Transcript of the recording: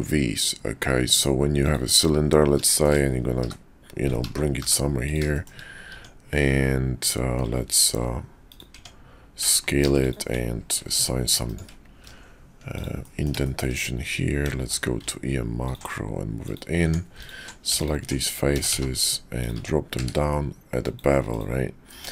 V's. Okay, so when you have a cylinder, let's say, and you're gonna, you know, bring it somewhere here, and let's scale it and assign some indentation here. Let's go to EM macro and move it in, select these faces and drop them down at a bevel, right?